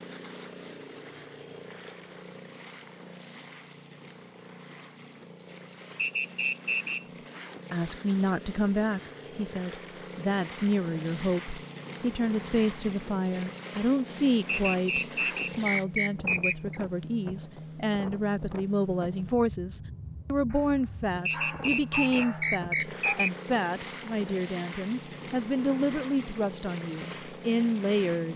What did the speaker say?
"Ask me not to come back," he said. "That's nearer your hope." He turned his face to the fire. "I don't see quite," smiled Danton with recovered ease, and rapidly mobilizing forces. "You were born fat, you became fat, and fat, my dear Danton, has been deliberately thrust on you, in layers.